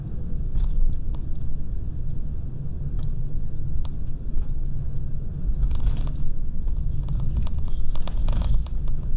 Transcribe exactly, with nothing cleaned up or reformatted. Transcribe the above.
(no speech)